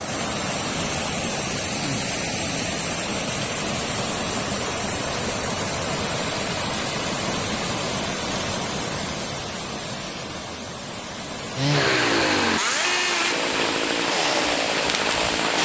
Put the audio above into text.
(no speech)